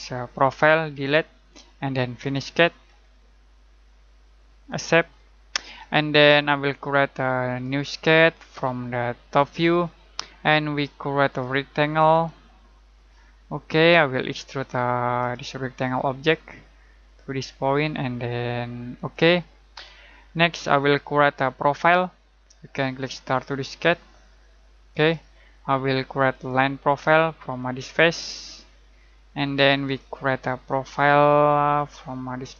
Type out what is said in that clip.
So profile, delete, and then finish cat, accept, and then I will create a new sketch from the top view, and we create a rectangle. Okay, I will extrude this rectangle object to this point, and then okay. Next, I will create a profile. You can click start to this sketch. Okay, I will create line profile from this face, and then we create a profile from this